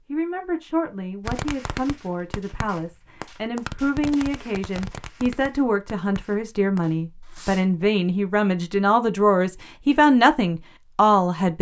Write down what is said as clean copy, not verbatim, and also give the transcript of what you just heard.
He remembered shortly what he had come for to the palace, and improving the occasion he set to work to hunt for his dear money. But in vain he rummaged in all the drawers; he found nothing; all had been